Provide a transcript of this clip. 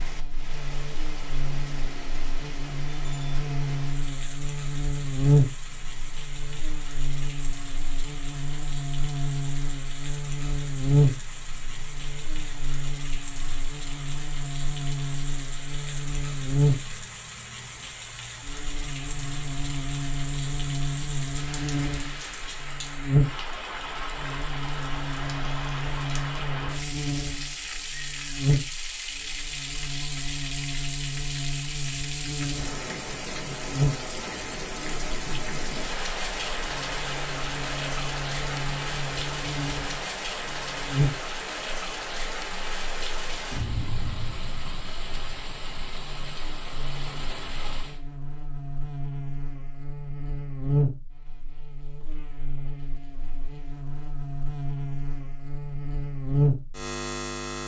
(no speech)